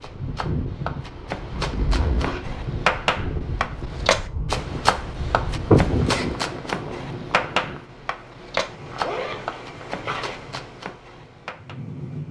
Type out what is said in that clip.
(no speech)